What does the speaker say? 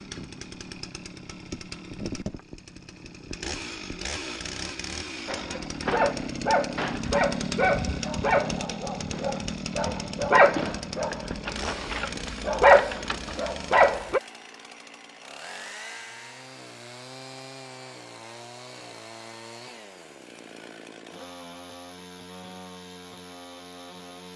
(no speech)